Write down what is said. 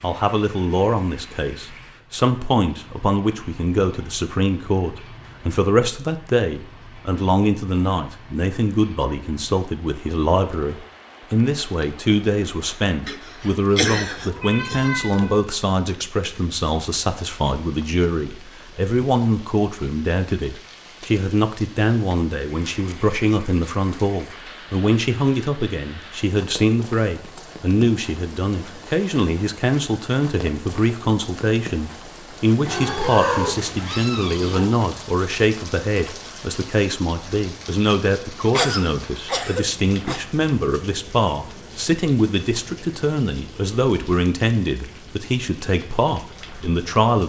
I'll have a little law on this case, some point upon which we can go to the Supreme Court. And for the rest of that day, and long into the night, Nathan Goodbody consulted with his library. In this way 2 days were spent, with the result that when counsel on both sides expressed themselves as satisfied with the jury, everyone in the courtroom doubted it. She had knocked it down one day when she was brushing up in the front hall, and when she hung it up again, she had seen the break and knew she had done it. Occasionally his counsel turned to him for brief consultation, in which his part consisted generally of a nod or a shake of the head, as the case might be. As no doubt the court has noticed, a distinguished member of this bar sitting with the district attorney as though it were intended that he should take part in the trial of